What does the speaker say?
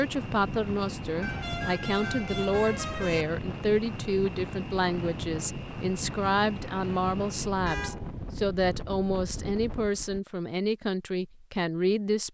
Church of Pater Noster, I counted the Lord's Prayer in 32 different languages inscribed on marble slabs, so that almost any person from any country can read this